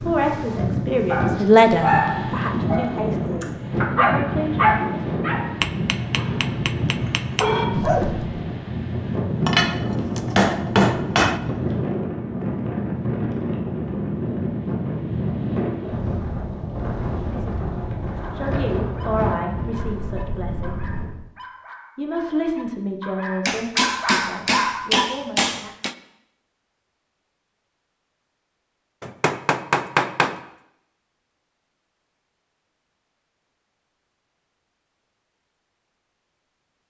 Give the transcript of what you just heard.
4S was experienced. Leather. Perhaps too hastily. Approaching carefully. Shall you, or I, receive such blessing? You must listen to me, Joan Wilson, she said, with almost an accent.